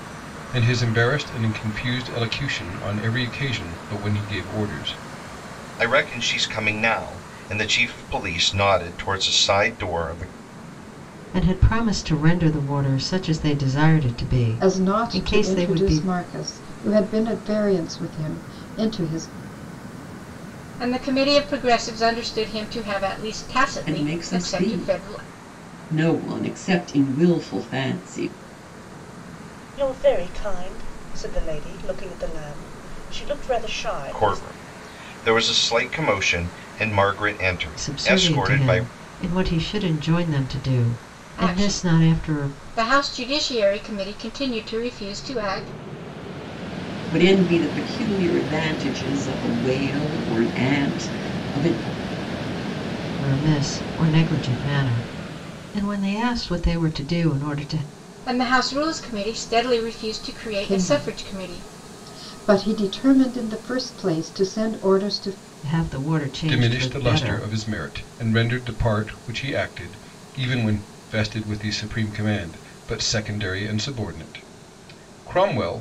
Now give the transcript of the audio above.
and his embarrassed and confused elocution on every occasion but when he gave orders. "I reckon she's coming now," and the chief of police nodded towards the side door of the and had promised to render the water such as they desired it to be, as not in case they would be Marcus, who had been at variance with him, into his. And the Committee of Progressives understood him to have at least tacitly accepted federal. No one except in willful fancy. "You're very kind," said the lady, looking at the lamb. She looked rather shy. Courtroom. There was a slight commotion, and Margaret entered, escorted by in what he should enjoin them to do. And this not after the House Judiciary Committee continued to refuse to act. Would envy the peculiar advantages of a whale or an ant, of an remiss or negligent manner. And when they asked what they were to do in order to and the House Rules Committee steadily refused to create a suffrage committee. But he determined in the first place to send orders to have the water changed, diminished the luster of his merit, and rendered the part which he acted, even when vested with the supreme command, but secondary and subordinate. Cromwell,